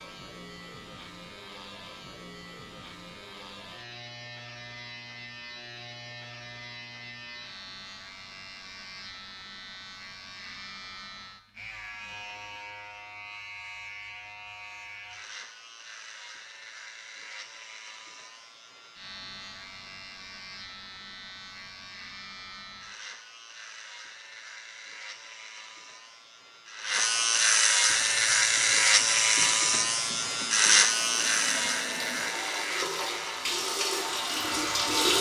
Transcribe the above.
(no speech)